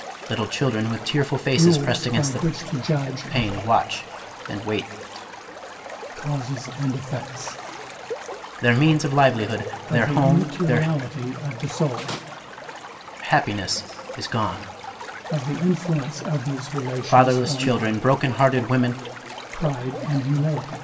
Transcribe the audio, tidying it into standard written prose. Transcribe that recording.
Little children with tearful faces pressed against the pane watch and wait. Causes and effects. Their means of livelihood, their home, their of the soul. Happiness is gone. Of the influence of these relations. Fatherless children, broken-hearted women. Pride and humility.